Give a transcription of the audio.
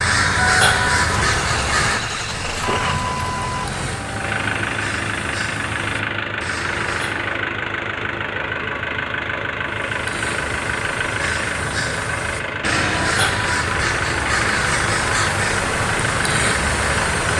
(no speech)